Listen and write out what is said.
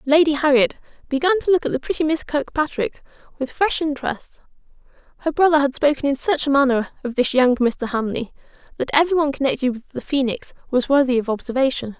Lady Harriet began to look at the pretty Miss Kirkpatrick with fresh interest. Her brother had spoken in such a manner of this young Mr. Hamley that everyone connected with the Phoenix was worthy of observation.